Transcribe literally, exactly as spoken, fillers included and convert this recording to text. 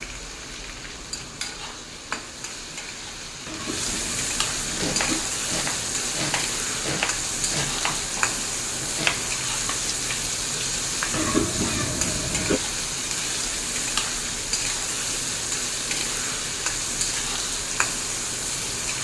(no speech)